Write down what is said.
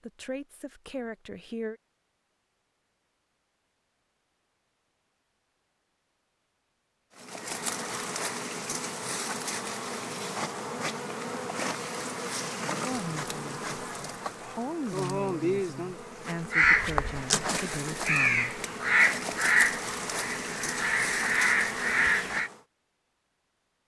The traits of character here answered the clergyman with a bitter smile.